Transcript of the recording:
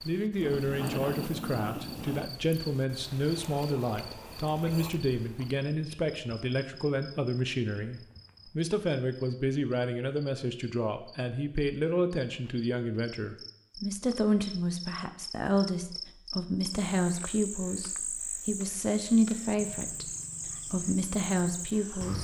Leaving the owner in charge of his craft, to that gentleman's no small delight, Tom and Mr. Damon began an inspection of the electrical and other machinery. Mr. Fenwick was busy writing another message to drop, and he paid little attention to the young inventor. Mr. Thornton was perhaps the eldest of Mr. Hale's pupils. He was certainly the favorite of Mr. Hale's pupils.